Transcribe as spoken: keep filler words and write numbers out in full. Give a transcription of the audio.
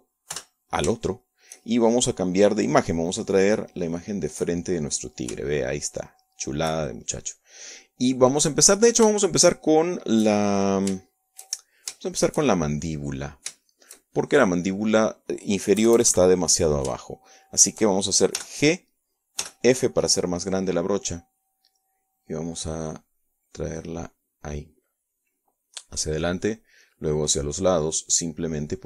al otro y vamos a cambiar de imagen. Vamos a traer la imagen de frente de nuestro tigre. Ve, ahí está. Chulada de muchacho. Y vamos a empezar, de hecho vamos a empezar con la... Vamos a empezar con la mandíbula. Porque la mandíbula inferior está demasiado abajo. Así que vamos a hacer G, F para hacer más grande la brocha. Y vamos a traerla ahí. Hacia adelante, luego hacia los lados, simplemente